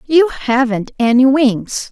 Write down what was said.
You haven't any wings.